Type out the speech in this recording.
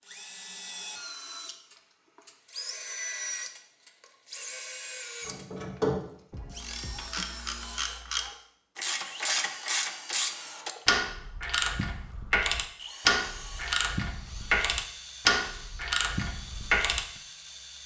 (no speech)